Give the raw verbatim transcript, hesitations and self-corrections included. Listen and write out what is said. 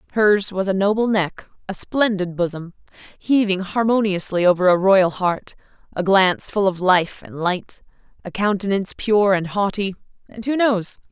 Hers was a noble neck, a splendid bosom, heaving harmoniously over a royal heart, a glance full of life and light, a countenance pure and haughty, and who knows,